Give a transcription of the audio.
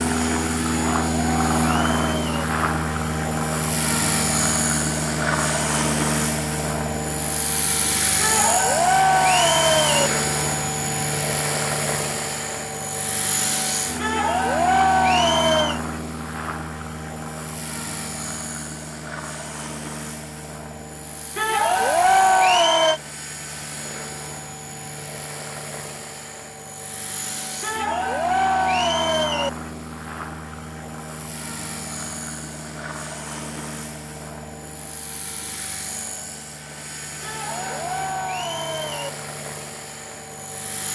(no speech)